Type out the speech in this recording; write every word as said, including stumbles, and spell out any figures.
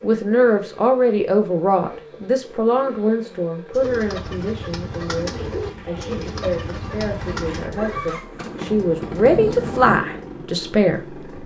With nerves already overwrought, this prolonged windstorm put her in a condition in which, as she declared despairingly to her husband, she was ready to fly. Despair.